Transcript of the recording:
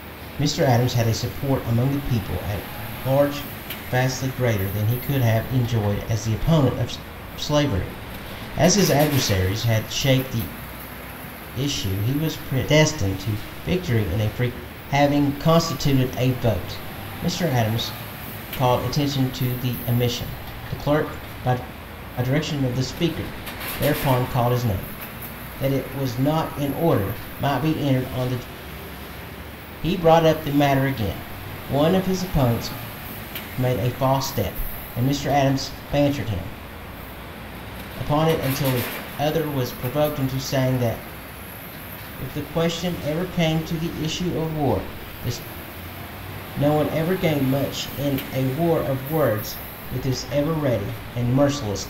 Mr. Adams had a support among the people at large vastly greater than he could have enjoyed as the opponent of slavery. As his adversaries had shaped the issue, he was predestined to victory in a free, having constituted a vote. Mr. Adams called attention to the omission. The clerk, by direction of the Speaker, thereupon called his name. That it was not in order might be entered on the. He brought up the matter again. One of his opponents made a false step, and Mr. Adams bantered him upon it until the other was provoked into saying that if the question ever came to the issue of war, no one ever gained much in a war of words with this ever ready and merciless